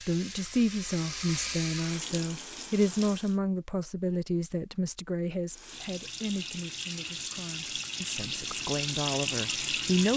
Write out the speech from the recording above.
Don't deceive yourself, Miss Van Arsdale. It is not among the possibilities that Mr. Grey has had any connection with this crime," since exclaimed Oliver. "He knows